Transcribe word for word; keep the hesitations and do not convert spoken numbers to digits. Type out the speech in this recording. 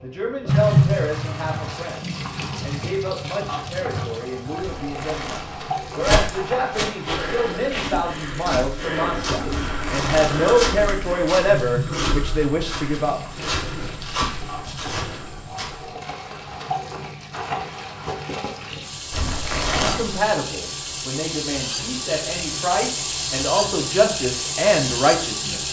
The Germans held Paris and half of France, and gave up much territory in lieu of the adjustment, whereas the Japanese were still many thousands of miles from Moscow, and had no territory whatever which they wished to give up. Incompatible when they demand peace at any price, and also justice and righteousness.